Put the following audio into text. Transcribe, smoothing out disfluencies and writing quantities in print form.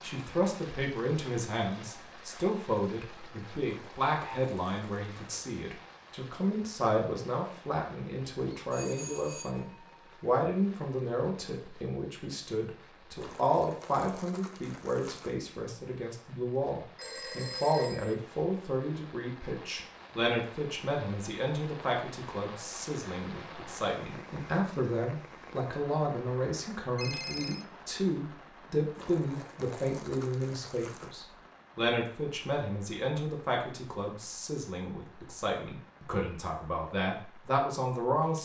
She thrust the paper into his hands, still folded, a big black headline where he could see it. Her coming side was now flattening into a triangular funnel, widening from the narrow tip in which we stood to all of 500 feet where its base rested against the blue wall, and falling at a full 30-degree pitch. Leonard Fitch met him as he entered the faculty club, sizzling with excitement. And after that, like a log in a racing current, we, too, dipped beneath the faintly luminous vapors. Leonard Fitch met him as he entered the faculty club, sizzling with excitement. Couldn't talk about that. That was on the wrong